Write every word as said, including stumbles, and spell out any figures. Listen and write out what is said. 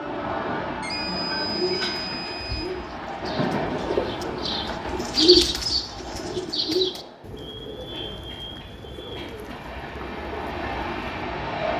(no speech)